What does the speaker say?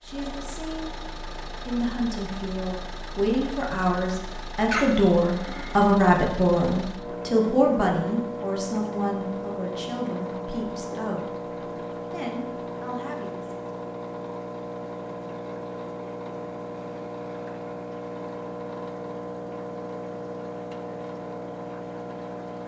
She was seen in the hunting field, waiting for hours at the door of a rabbit burrow, till poor Bunny or some one of her children peeps out. Then I'll have you listen.